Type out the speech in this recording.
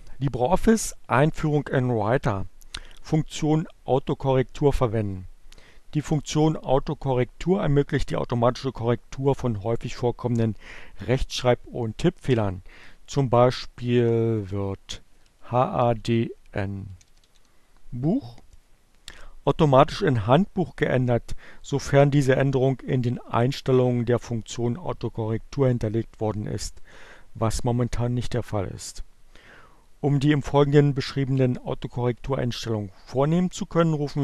LibreOffice Einführung in Writer. Funktion Autokorrektur verwenden. Die Funktion Autokorrektur ermöglicht die automatische Korrektur von häufig vorkommenden Rechtschreib- und Tippfehlern. Zum Beispiel wird HADN Buch automatisch in Handbuch geändert, sofern diese Änderung in den Einstellungen der Funktion Autokorrektur hinterlegt worden ist, was momentan nicht der Fall ist. Um die im Folgenden beschriebenen Autokorrektureinstellungen vornehmen zu können, rufen